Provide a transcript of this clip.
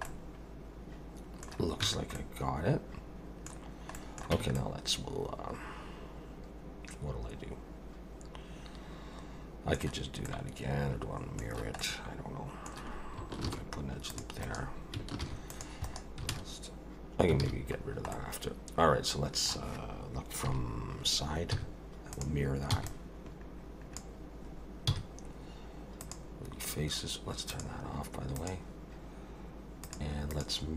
Looks like I got it. Okay, now let's, what'll I do? I could just do that again, or do I want to mirror it? I don't know. If I put an edge loop there. I can maybe get rid of that after. All right, so let's look from side. We'll mirror that. Faces, let's turn that off, by the way. And let's